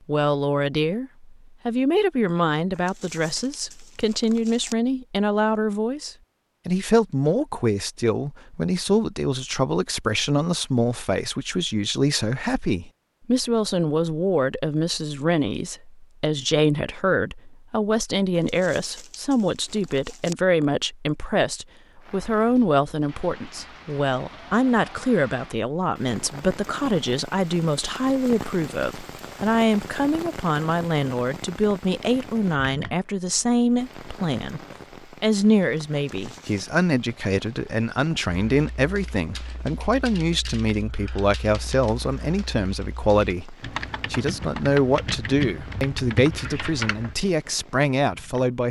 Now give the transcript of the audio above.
"Well, Laura dear, have you made up your mind about the dresses?" continued Miss Rennie in a louder voice. And he felt more queer still when he saw that there was a troubled expression on the small face which was usually so happy. Miss Wilson was ward of Mrs. Rennie's, as Jane had heard, a West Indian heiress, somewhat stupid and very much impressed with her own wealth and importance. "Well, I'm not clear about the allotments, but the cottages I do most highly approve of, and I am coming upon my landlord to build me 8 or 9 after the same plan, as near as may be." He's uneducated and untrained in everything, and quite unused to meeting people like ourselves on any terms of equality. She does not know what to do. Came to the gates of the prison, and T.X. sprang out, followed by